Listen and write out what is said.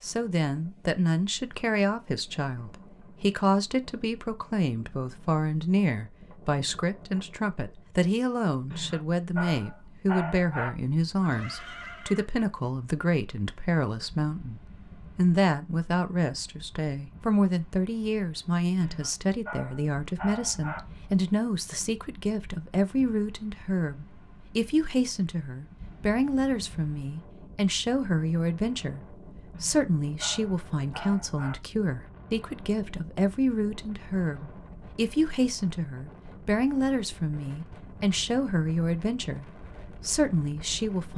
So then, that none should carry off his child, he caused it to be proclaimed both far and near, by script and trumpet, that he alone should wed the maid who would bear her in his arms to the pinnacle of the great and perilous mountain, and that without rest or stay. For more than 30 years my aunt has studied there the art of medicine, and knows the secret gift of every root and herb. If you hasten to her, bearing letters from me, and show her your adventure, certainly she will find counsel and cure. Secret gift of every root and herb. If you hasten to her, bearing letters from me, and show her your adventure, certainly she will find